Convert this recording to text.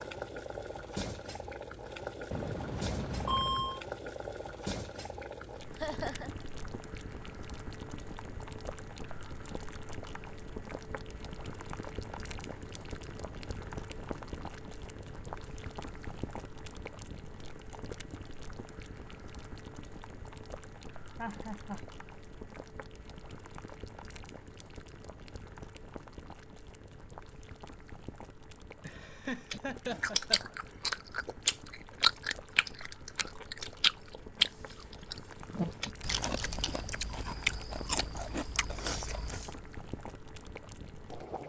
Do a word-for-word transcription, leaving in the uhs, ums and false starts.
Ha ha ha.